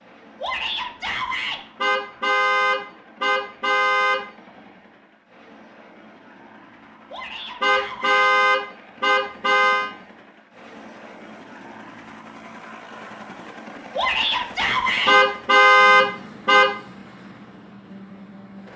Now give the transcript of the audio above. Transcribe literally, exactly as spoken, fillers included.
What are you doing? What are you doing? What are you doing?